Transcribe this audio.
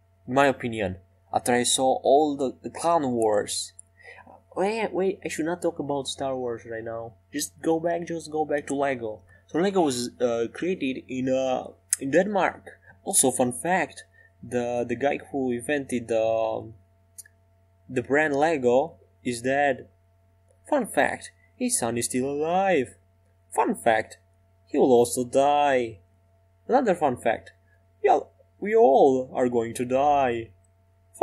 in my opinion, after I saw all the Clone Wars. Wait, I should not talk about Star Wars right now. Just go back to Lego. So Lego was created in Denmark. Also, fun fact, the guy who invented the brand Lego is dead. Fun fact, his son is still alive. Fun fact, he will also die. Another fun fact, we all are going to die.